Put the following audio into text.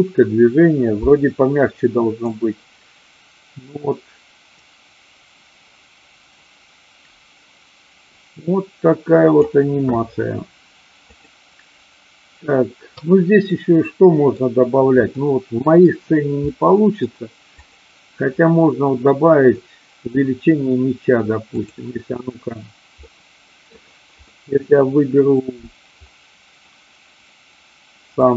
Движение вроде помягче должно быть. Ну вот такая вот анимация. Так, ну здесь еще и что можно добавлять? Ну вот в моей сцене не получится. Хотя можно вот добавить увеличение мяча, допустим. Если, ну-ка, если я выберу сам